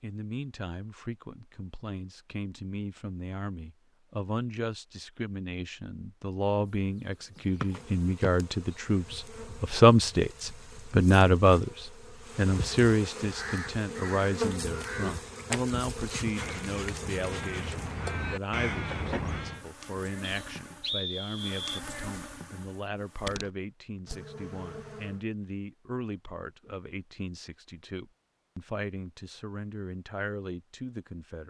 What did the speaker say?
In the meantime, frequent complaints came to me from the army of unjust discrimination, the law being executed in regard to the troops of some states, but not of others, and of serious discontent arising therefrom. I will now proceed to notice the allegation that I was responsible for inaction by the Army of the Potomac in the latter part of 1861 and in the early part of 1862, in fighting to surrender entirely to the Confederates